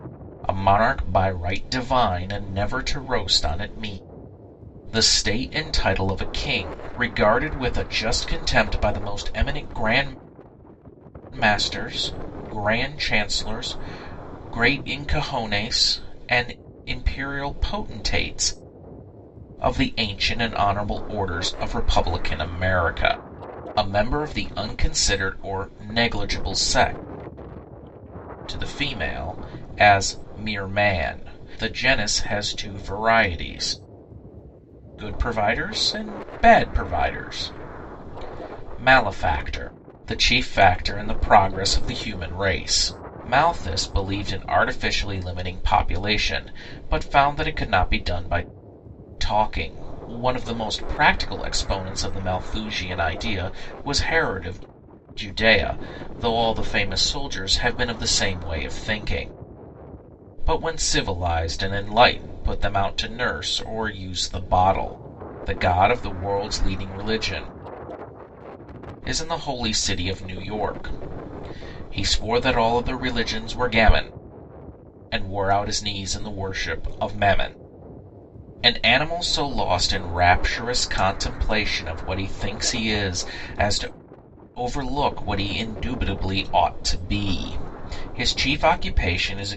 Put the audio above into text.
A monarch by right divine, and never to roast on it mean. The state and title of a king, regarded with a just contempt by the most eminent grand masters, grand chancellors, great incohones, and imperial potentates of the ancient and honorable orders of Republican America, a member of the unconsidered or negligible sect, to the female, as mere man. The genus has two varieties: good providers and bad providers. Malefactor, the chief factor in the progress of the human race. Malthus believed in artificially limiting population, but found that it could not be done by talking. One of the most practical exponents of the Malthusian idea was Herod of Judea, though all the famous soldiers have been of the same way of thinking. But when civilized and enlightened put them out to nurse or use the bottle, the god of the world's leading religion is in the holy city of New York. He swore that all other religions were gammon, and wore out his knees in the worship of Mammon. An animal so lost in rapturous contemplation of what he thinks he is as to overlook what he indubitably ought to be. His chief occupation is